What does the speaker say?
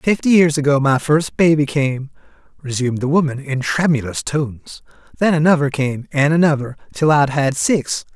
50 years ago my first baby came, resumed the woman in tremulous tones. Then another came, and another, till I'd had 6.